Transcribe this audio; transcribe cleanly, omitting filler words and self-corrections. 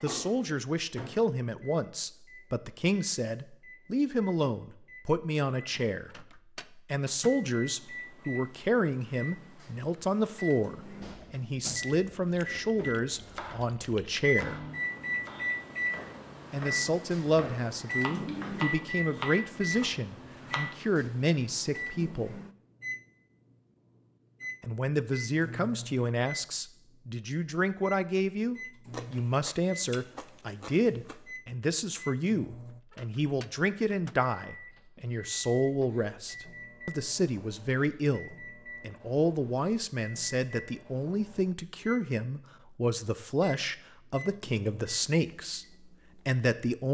The soldiers wished to kill him at once, but the king said, "Leave him alone. Put me on a chair." And the soldiers who were carrying him knelt on the floor, and he slid from their shoulders onto a chair. And the Sultan loved Hassebu, who became a great physician and cured many sick people. And when the vizier comes to you and asks, "Did you drink what I gave you?" you must answer, "I did, and this is for you," and he will drink it and die, and your soul will rest. The city was very ill, and all the wise men said that the only thing to cure him was the flesh of the king of the snakes, and that the